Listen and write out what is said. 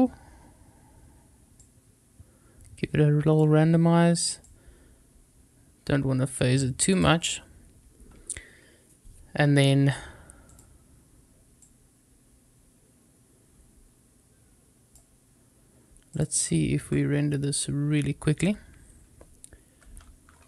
Give it a little randomize. Don't want to phase it too much. And then let's see if we render this really quickly.